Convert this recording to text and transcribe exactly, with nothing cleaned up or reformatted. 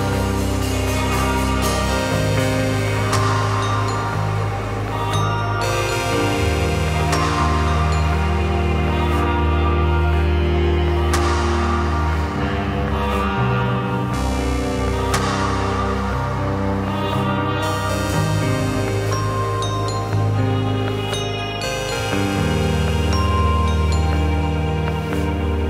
(no speech)